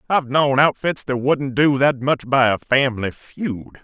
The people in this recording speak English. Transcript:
I've known outfits that wouldn't do that much by a family feud.